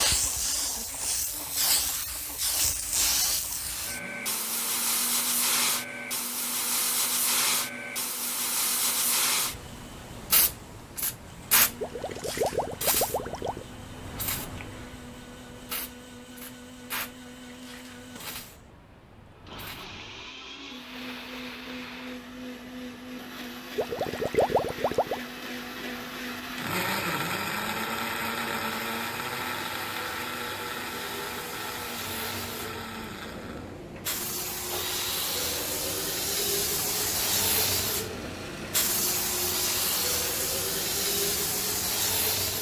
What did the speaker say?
(no speech)